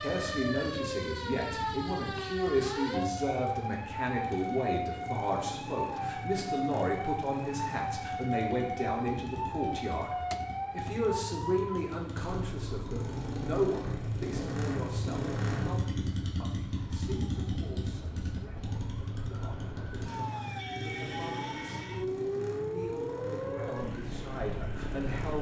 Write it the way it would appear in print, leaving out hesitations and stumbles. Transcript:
personally noticing as yet in what a curiously reserved mechanical way Defarge spoke, Mr. Lorry put on his hat and they went down into the courtyard. If you are serenely unconscious of them, no one, least of all yourself, can help you. But it seemed to fall so directly in the dark of the chamber that the mother concealed him and kneeled on the ground beside her and held